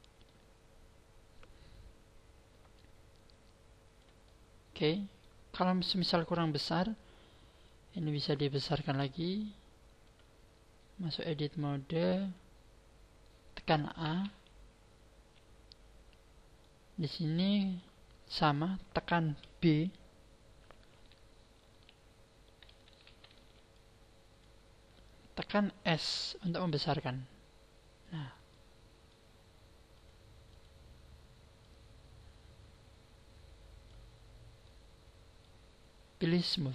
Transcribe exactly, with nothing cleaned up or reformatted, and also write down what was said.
Oke, okay. Kalau semisal kurang besar, ini bisa dibesarkan lagi. Masuk edit mode, tekan A. Di sini sama, tekan B. Tekan S untuk membesarkan. Nah. Pilih smooth.